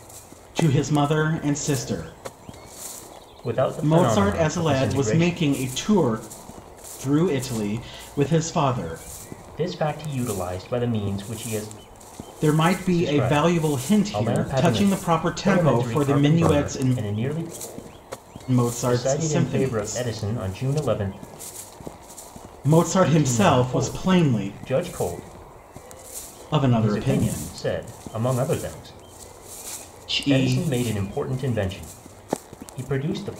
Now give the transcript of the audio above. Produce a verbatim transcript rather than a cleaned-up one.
to his mother and sister. Without the Mozart, as a lad, was making a tour through Italy with his father. This fact he utilized by the means which he has There might be described. a valuable hint here touching the proper tempo for the minuets in, in a nearly Mozart's symphonies. In favor of Edison on June eleventh. Mozart himself was plainly Judge Colt of another opinion. Said, among other things, Edison made an important invention. He produced the